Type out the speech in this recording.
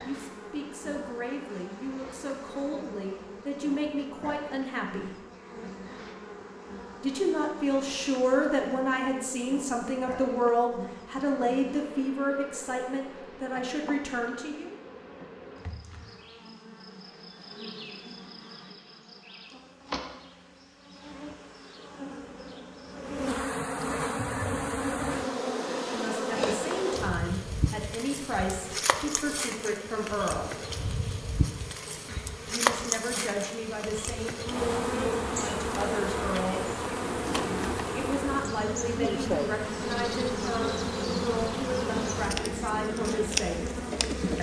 You speak so gravely, you look so coldly, that you make me quite unhappy. Did you not feel sure that when I had seen something of the world, had allayed the fever of excitement, that I should return to you? You must at the same time, at any price, keep her secret from Earl. You must never judge me by the same rule you apply to others, Earl. It was not likely that he would recognize in her the girl who had left Brackenside for his sake.